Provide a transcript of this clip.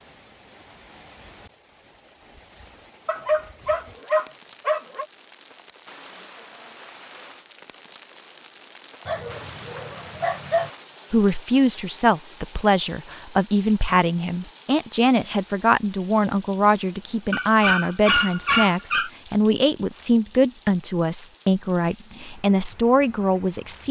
who refused herself the pleasure of even patting him. Aunt Janet had forgotten to warn Uncle Roger to keep an eye on our bedtime snacks, and we ate what seemed good unto us, anchorite, and the Story Girl was exceedingly